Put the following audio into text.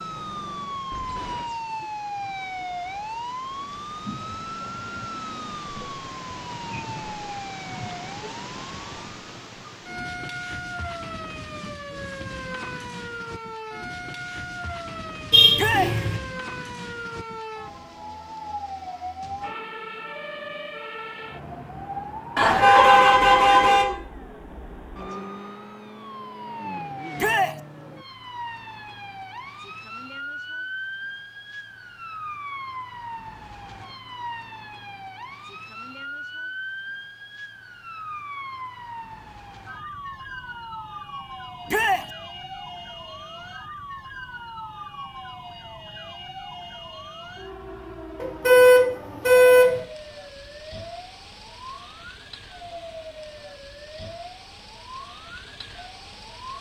(no speech)